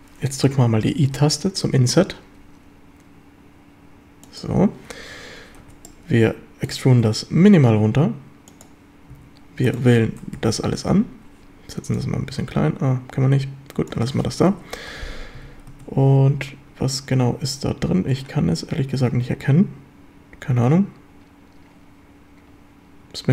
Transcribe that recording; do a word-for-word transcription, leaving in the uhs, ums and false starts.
Jetzt drücken wir mal die I-Taste zum Insert. So. Wir extruden das minimal runter. Wir wählen das alles an. Setzen das mal ein bisschen klein. Ah, kann man nicht. Gut, dann lassen wir das da. Und was genau ist da drin? Ich kann es ehrlich gesagt nicht erkennen. Keine Ahnung.